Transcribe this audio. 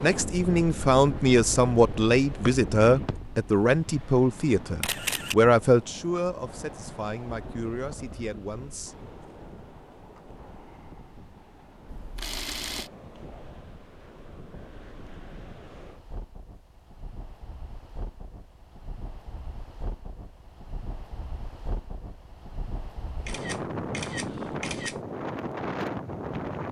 Next evening found me a somewhat late visitor at the Rantipole Theatre, where I felt sure of satisfying my curiosity at once.